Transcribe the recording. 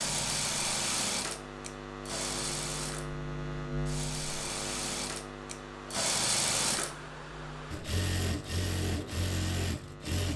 (no speech)